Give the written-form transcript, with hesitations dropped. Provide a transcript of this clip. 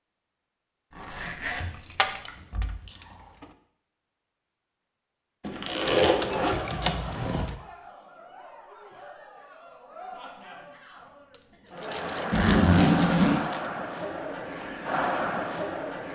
(no speech)